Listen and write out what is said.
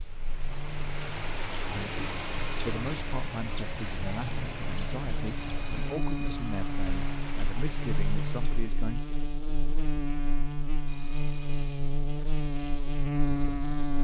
for the most part manifested in an aspect of anxiety, an awkwardness in their play, and a misgiving that somebody is going